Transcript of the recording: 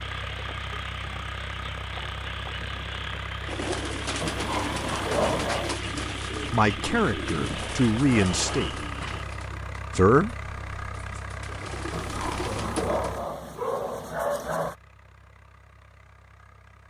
My character to reinstate. Sir?